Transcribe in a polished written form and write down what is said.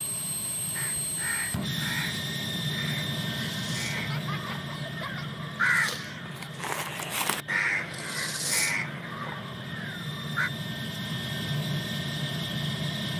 (no speech)